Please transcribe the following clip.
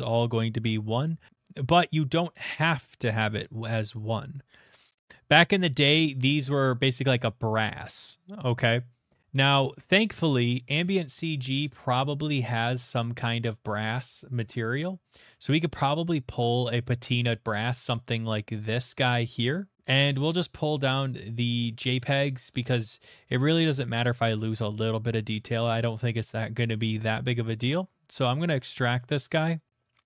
all going to be one, but you don't have to have it as one. Back in the day, these were basically like a brass, okay? Now, thankfully, Ambient CG probably has some kind of brass material. So we could probably pull a patina brass, something like this guy here. And we'll just pull down the JPEGs because it really doesn't matter if I lose a little bit of detail. I don't think it's going to be that big of a deal. So I'm going to extract this guy.